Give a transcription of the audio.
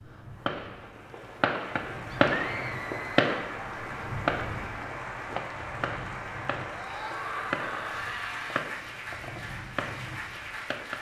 (no speech)